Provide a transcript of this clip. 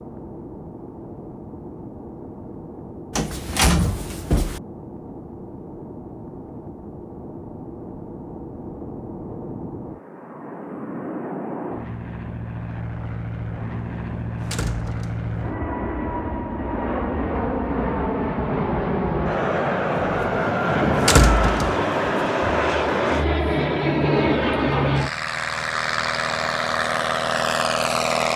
(no speech)